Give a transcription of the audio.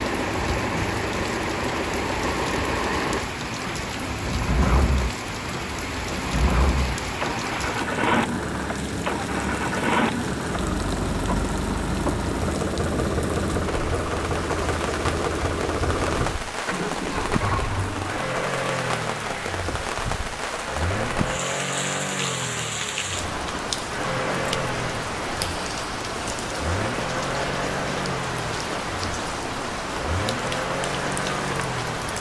(no speech)